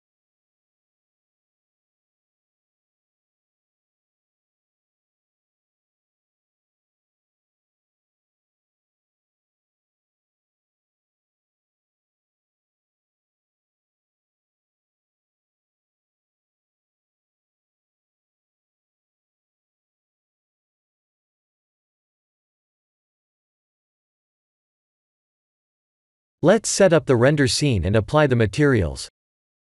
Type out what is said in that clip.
Let's set up the render scene and apply the materials.